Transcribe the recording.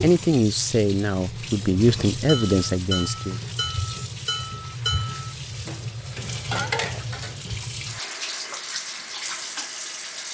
Anything you say now would be used in evidence against you.